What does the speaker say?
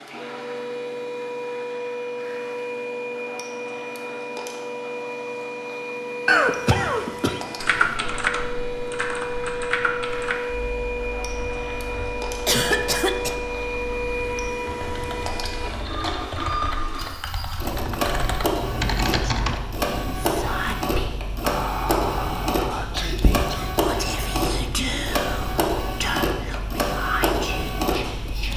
(no speech)